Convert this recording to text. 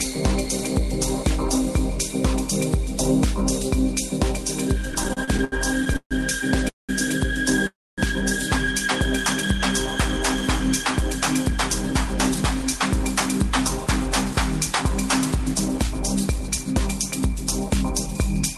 (no speech)